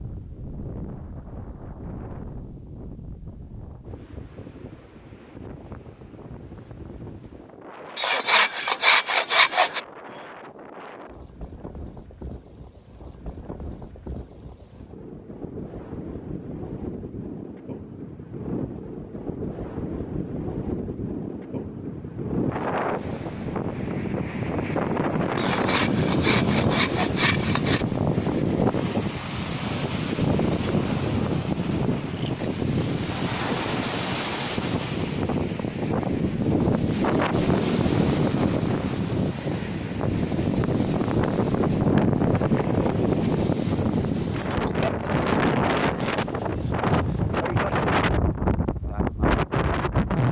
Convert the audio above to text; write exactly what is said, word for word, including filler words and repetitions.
(no speech)